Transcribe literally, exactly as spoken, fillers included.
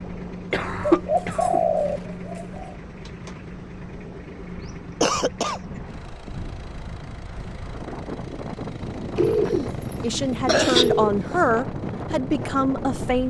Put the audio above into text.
Had turned on her had become a faint